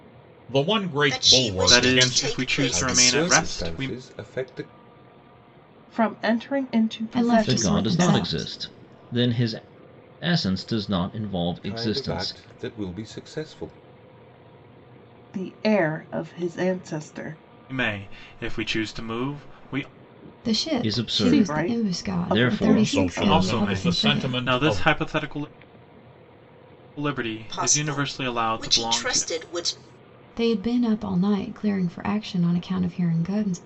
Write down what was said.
The one great bulwark that is, if we choose to remain at rest, we affect the... From entering into possession. If God does not exist, then his essence does not involve existence. That will be successful. The heir of his ancestor. We may, if we choose to move, the ship is absurd. Therefore, also makes the sentiment. Now, this hypothetical liberty is universally allowed to belong to. They had been up all night, clearing for action on account of hearing guns.